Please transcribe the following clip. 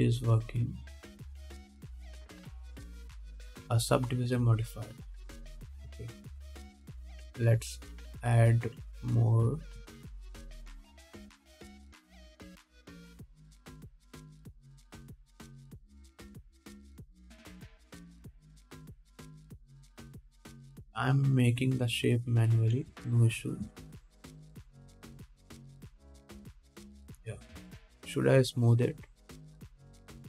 is working. A subdivision modifier. Okay. Let's add more. I'm making the shape manually, no issue. Yeah. Should I smooth it?